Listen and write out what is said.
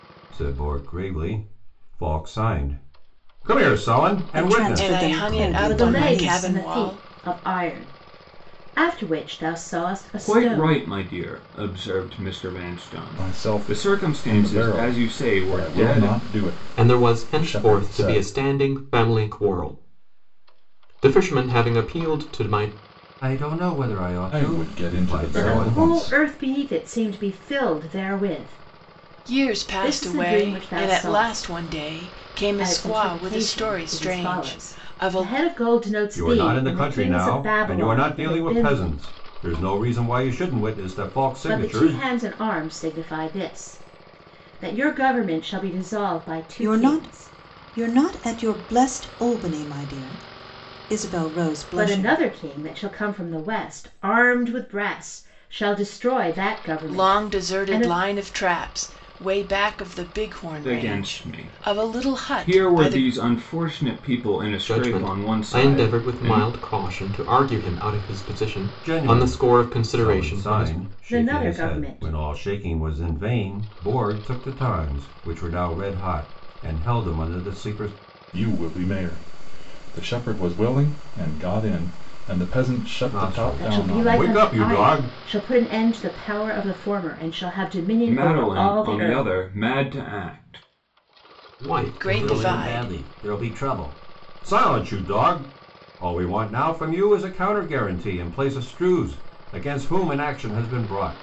said Borg gravely. Falk signed. "Come here, Sellén, and witness." And I hung it out of the cabin wall of iron, after which thou sawest a stone. "Quite right, my dear," observed Mr. Vanstone. "The circumstances, as you say, were dead." And there was henceforth to be a standing family quarrel. The fisherman having appealed to my... "I don't know whether I ought to." I would get into the barrel at once. The whole earth beneath it seemed to be filled therewith. Years passed away, and at last one day came a squaw with a story strange. The head of gold denotes thee. You are not in the country now, and you are not dealing with peasants. There's no reason why you shouldn't witness that Falk's signature. But the 2 hands and arms signify this: that your government shall be dissolved by 2 kings. You're not at your blessed Albany, my dear. Isabel rose blushing. But another king that shall come from the west, armed with brass, shall destroy that government. Long deserted line of traps, way back of the Bighorn Range, of a little hut. Here were these unfortunate people in a scrape on one side. I endeavored with mild caution to argue him out of his position on the score of consideration for another government. When all shaking was in vain, Borg took the tongs, which were now red hot, and held them under the sleeper's... "You will be mayor." The shepherd was willing and got in, and the peasant shut the top down. Wake up, you dog! Shall put an end to the power of the former, and shall have dominion over all the earth. on the other, mad to act. White, great divide. There'll be trouble. Silence, you dog! All we want now from you is a counter guarantee in place of Struve's, against whom an action has been brought.